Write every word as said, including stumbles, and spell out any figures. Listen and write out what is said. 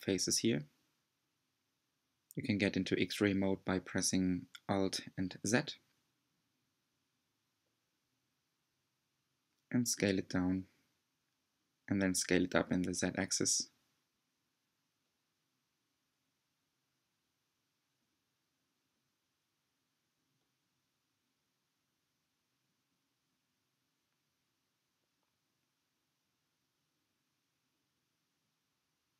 faces here. You can get into X-ray mode by pressing Alt and Z and scale it down and then scale it up in the Z-axis.